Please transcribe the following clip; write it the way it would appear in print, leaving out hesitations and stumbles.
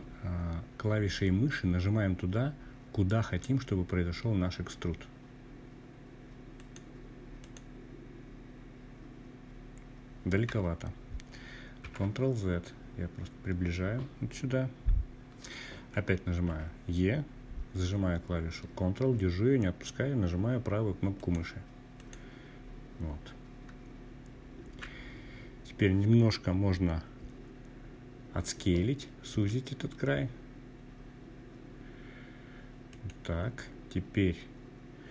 клавишей мыши нажимаем туда, куда хотим, чтобы произошел наш экструд. Далековато. Ctrl-Z. Я просто приближаю вот сюда. Опять нажимаю E, зажимаю клавишу Ctrl, держу ее, не отпускаю, нажимаю правую кнопку мыши. Вот. Теперь немножко можно отскейлить, сузить этот край. Так, теперь